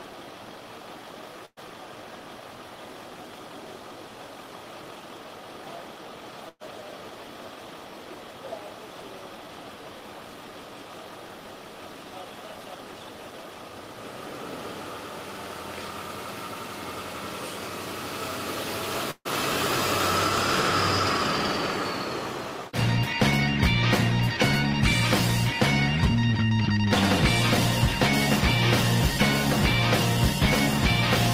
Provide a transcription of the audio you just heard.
(no speech)